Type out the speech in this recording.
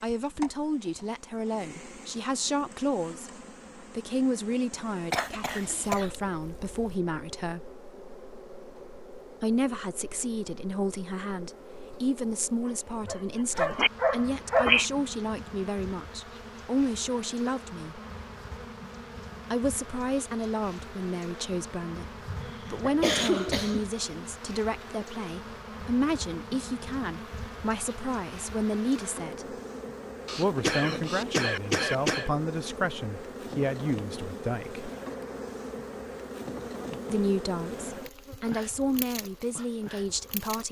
I have often told you to let her alone. She has sharp claws. The king was really tired of Catherine's sour frown before he married her. I never had succeeded in holding her hand, even the smallest part of an instant, and yet I was sure she liked me very much, almost sure she loved me. I was surprised and alarmed when Mary chose Brandon, but when I turned to the musicians to direct their play, imagine, if you can, my surprise when the leader said, Wolverstone congratulated himself upon the discretion he had used with Dyke. The new dance, and I saw Mary busily engaged in parting